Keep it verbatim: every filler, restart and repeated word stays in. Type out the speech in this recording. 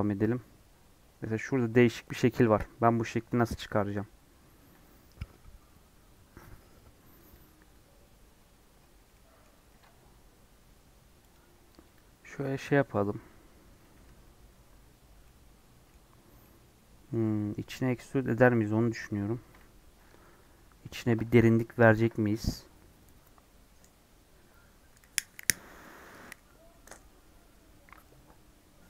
Devam edelim. Mesela şurada değişik bir şekil var. Ben bu şekli nasıl çıkaracağım? Şöyle şey yapalım. Hmm, içine extrude eder miyiz onu düşünüyorum. İçine bir derinlik verecek miyiz?